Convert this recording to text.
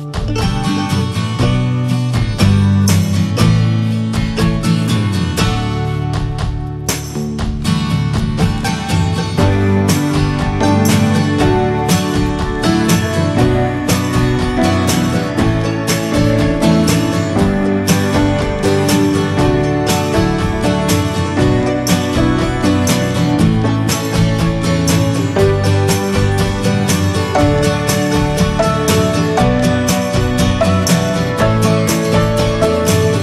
(no speech)